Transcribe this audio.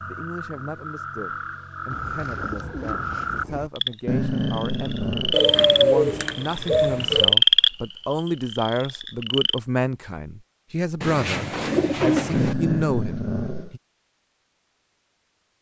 The English have not understood and cannot understand the self-abnegation of our emperor, who wants nothing for himself, but only desires the good of mankind. He has a brother. I think you know him.